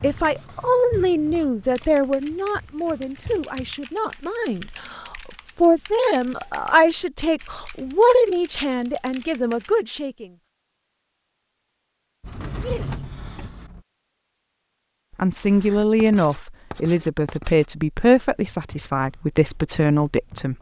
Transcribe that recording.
If I only knew that there were not more than two I should not mind. For them I should take one in each hand and give them a good shaking. And singularly enough, Elizabeth appeared to be perfectly satisfied with this paternal dictum.